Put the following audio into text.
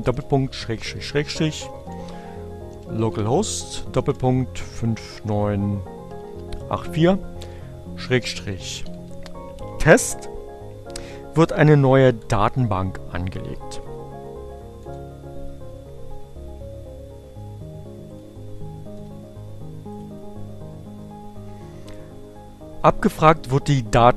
Doppelpunkt // localhost Doppelpunkt 5984 / Test wird eine neue Datenbank angelegt. Abgefragt wird die Datenbank